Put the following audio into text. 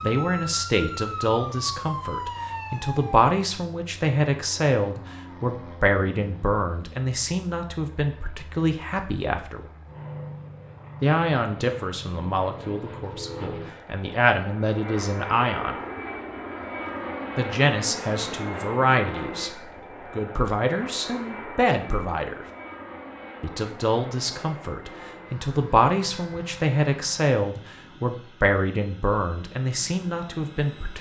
They were in a state of dull discomfort until the bodies from which they had exhaled were buried and burned, and they seemed not to have been particularly happy afterward. The ion differs from the molecule, the corpuscle, and the atom in that it is an ion. The genus has two varieties, good providers and bad providers. A state of dull discomfort until the bodies from which they had exhaled were buried and burned, and they seemed not to have been particularly